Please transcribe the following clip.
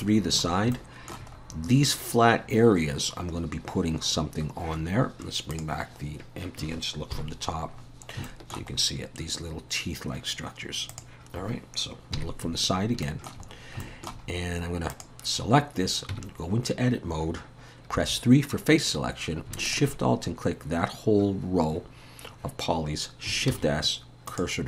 the side. These flat areas, I'm going to be putting something on there. Let's bring back the empty and just look from the top. So you can see it, these little teeth-like structures. All right, so look from the side again. And I'm going to select this, go into edit mode, press 3 for face selection, Shift Alt and click that whole row of polys, Shift S, cursor